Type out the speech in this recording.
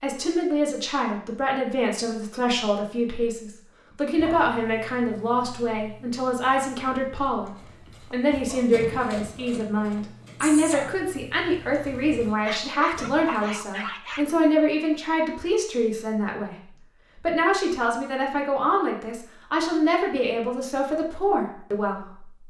As timidly as a child, the Breton advanced over the threshold a few paces, looking about him in a kind of lost way until his eyes encountered Paula, and then he seemed to recover his ease of mind. I never could see any earthly reason why I should have to learn how to sew, and so I never even tried to please Teresa in that way. But now she tells me that if I go on like this, I shall never be able to sew for the poor. Well,